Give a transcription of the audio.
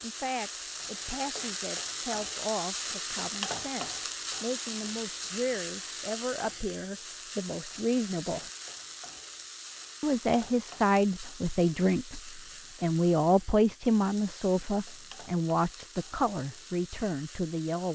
In fact, it passes itself off for common sense, making the most dreary ever appear the most reasonable. He was at his side with a drink, and we all placed him on the sofa and watched the color return to the yellow